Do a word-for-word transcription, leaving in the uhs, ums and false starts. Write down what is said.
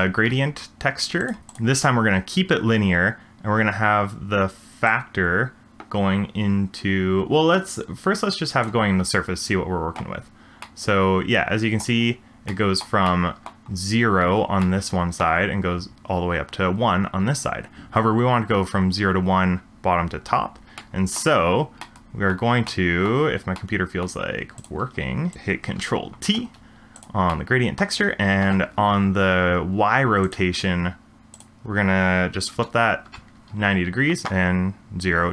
a gradient texture. This time we're going to keep it linear, and we're going to have the factor going into, well, let's first let's just have it going in the surface, see what we're working with. So yeah, as you can see, it goes from zero on this one side and goes all the way up to one on this side. However, we want to go from zero to one, bottom to top. And so we're going to, if my computer feels like working, hit Control T on the gradient texture, and on the Y rotation, we're gonna just flip that ninety degrees and zero